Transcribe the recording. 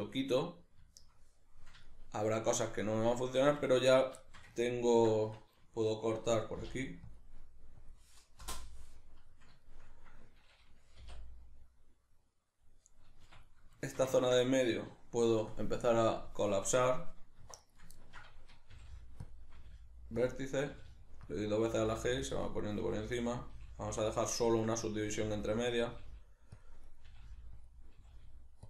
Lo quito. Habrá cosas que no me van a funcionar, pero ya puedo cortar por aquí. Esta zona de medio puedo empezar a colapsar. Vértice. Le doy 2 veces a la G y se va poniendo por encima. Vamos a dejar solo una subdivisión entre medias.